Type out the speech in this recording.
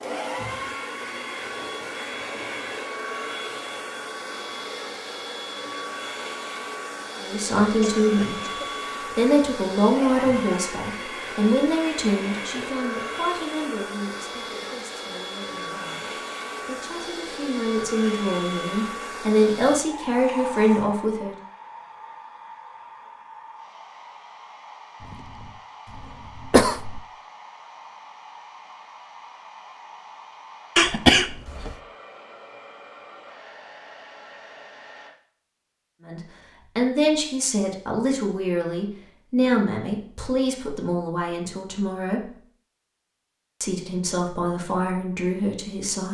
It was starting to emerge. Then they took a long ride on horseback, and when they returned, she found that quite a number of the expected guests were waiting around. They chatted a few moments in the drawing room, and then Elsie carried her friend off with her. And then she said, a little wearily, "Now, Mammy, please put them all away until tomorrow." He seated himself by the fire and drew her to his side.